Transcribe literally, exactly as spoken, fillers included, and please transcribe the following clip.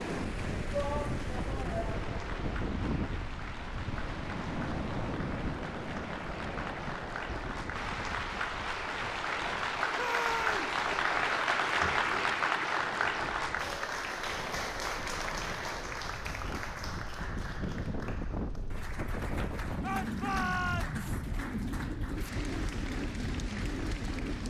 (no speech)